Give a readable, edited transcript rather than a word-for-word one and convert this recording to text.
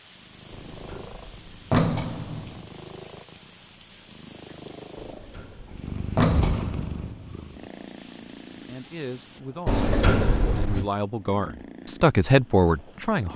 And is, with all, a reliable guard. Stuck his head forward, trying